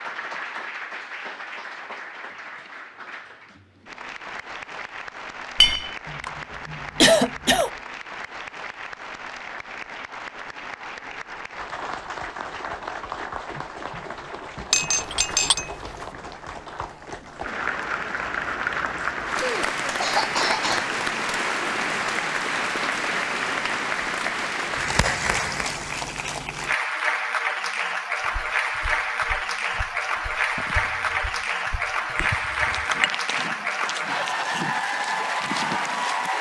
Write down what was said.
(no speech)